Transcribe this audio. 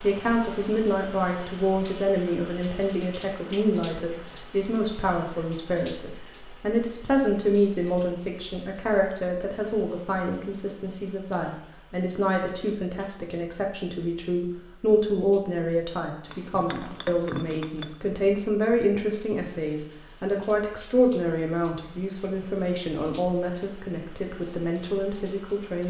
The account of his midnight ride to warn his enemy of an impending attack of moonlighters is most powerful and spirited, and it is pleasant to meet in modern fiction a character that has all the fine inconsistencies of life, and is neither too fantastic an exception to be true, nor too ordinary a type to be common. Girls and Maidens contains some very interesting essays, and a quite extraordinary amount of useful information on all matters connected with the mental and physical training